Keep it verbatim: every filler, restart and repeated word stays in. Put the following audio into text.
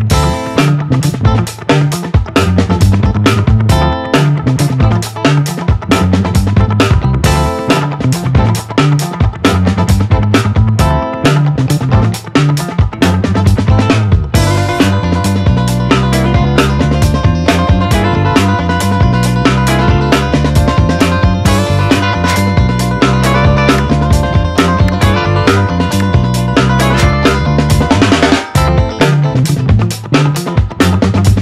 (no speech)